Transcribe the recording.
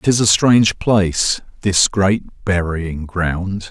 'Tis a strange place, this great burying ground.